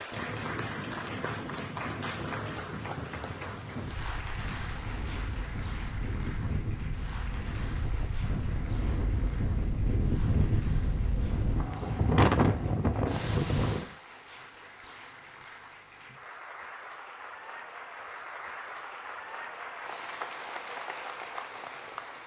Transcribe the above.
(no speech)